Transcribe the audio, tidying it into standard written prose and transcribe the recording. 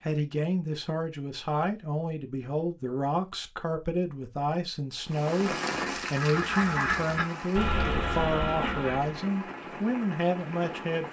Had he gained this arduous height only to behold the rocks carpeted with ice and snow, and reaching interminably to the far off horizon? Women haven't much head